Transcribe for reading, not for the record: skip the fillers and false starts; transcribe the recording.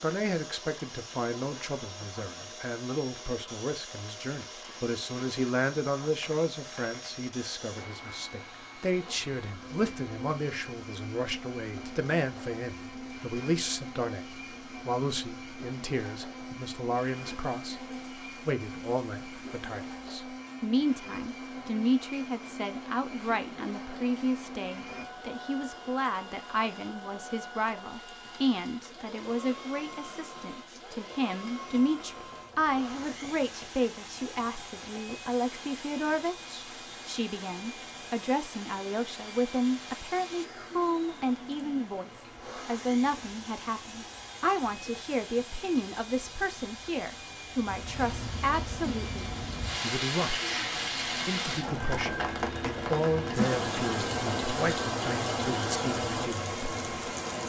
Rene had expected to find no trouble on his errand, and little personal risk in his journey. But as soon as he landed on the shores of France, he discovered his mistake. They cheered him, lifted him on their shoulders, and rushed away to demand for him the release of Darnay, while Lucy, in tears, at Mr. Loryan's cross, waited all night for tidings. Meantime, Dmitri had said outright on the previous day that he was glad that Ivan was his rival, and that it was a great assistance to him, Dmitri. "I have a great favor to ask of you, Alexey Fyodorovitch," she began, addressing Alyosha with an apparently calm and even voice, as though nothing had happened. "I want to hear the opinion of this person here, whom I trust absolutely." He would rush into the depression in all their fury, and wipe the diamond rings even if he were upon it.